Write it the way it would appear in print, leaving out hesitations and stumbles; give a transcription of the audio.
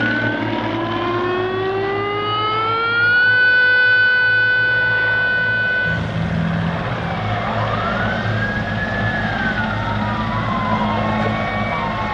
(no speech)